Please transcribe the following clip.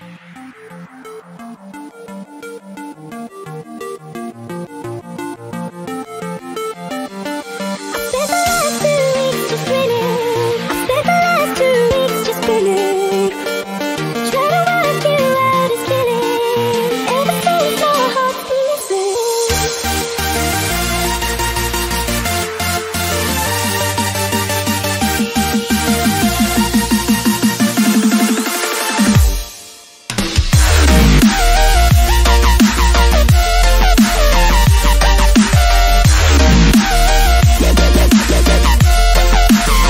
(no speech)